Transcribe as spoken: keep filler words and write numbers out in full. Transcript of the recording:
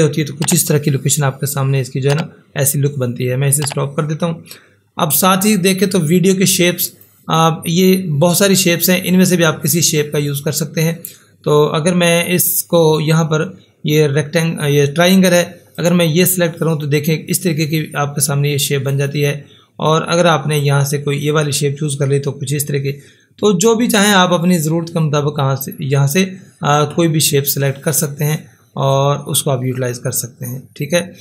होती है तो कुछ इस तरह की लोकेशन आपके सामने इसकी जो है ना ऐसी लुक बनती है। मैं इसे स्टॉप कर देता हूँ। अब साथ ही देखें तो वीडियो के शेप्स, आप ये बहुत सारी शेप्स हैं, इनमें से भी आप किसी शेप का यूज़ कर सकते हैं। तो अगर मैं इसको यहाँ पर ये रेक्टेंग ये ट्राइंगल है, अगर मैं ये सिलेक्ट करूँ तो देखें इस तरीके की आपके सामने ये शेप बन जाती है। और अगर आपने यहाँ से कोई ये वाली शेप चूज़ कर ली तो कुछ इस तरह के, तो जो भी चाहें आप अपनी ज़रूरत के मुताबिक कहाँ से यहाँ से आ, कोई भी शेप सेलेक्ट कर सकते हैं और उसको आप यूटिलाइज़ कर सकते हैं। ठीक है।